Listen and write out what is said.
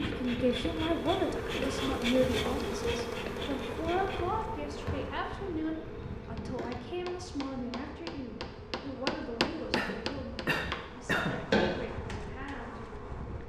You can feel my water is not near the offices. From 4 o'clock yesterday afternoon until I came this morning after you through one of the windows of the room. I saw that paper in my hand.